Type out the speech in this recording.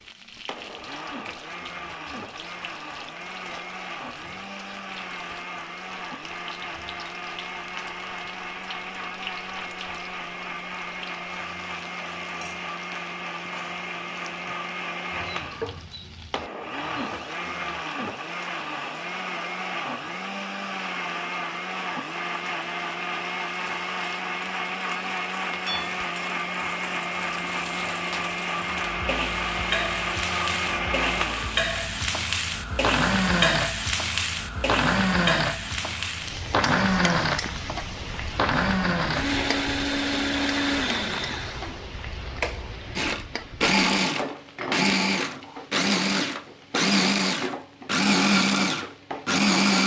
(no speech)